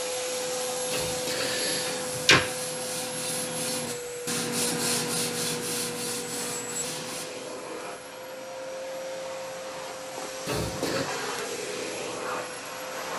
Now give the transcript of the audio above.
(no speech)